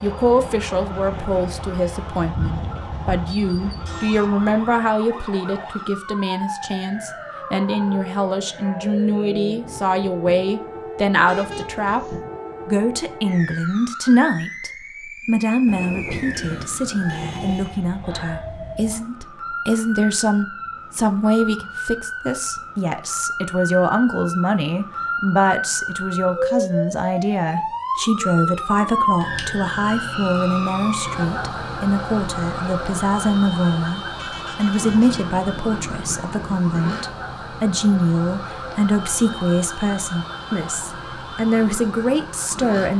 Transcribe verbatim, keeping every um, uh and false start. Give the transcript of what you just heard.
Your co-officials were opposed to his appointment. But you, do you remember how you pleaded to give the man his chance, and in your hellish ingenuity saw your way, then out of the trap? Go to England tonight? Madame Mel repeated, sitting there and looking up at her. Isn't, isn't there some, some way we can fix this? Yes, it was your uncle's money, but it was your cousin's idea. She drove at five o'clock to a high floor in a narrow street in the quarter of the Piazza Navona, and was admitted by the portress of the convent, a genial and obsequious person. This, and there was a great stir and